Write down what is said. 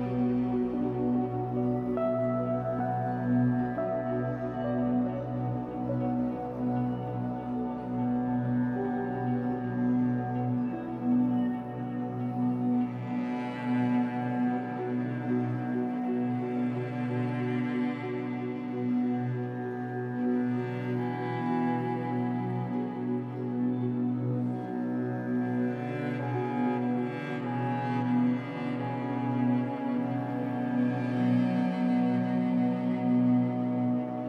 (no speech)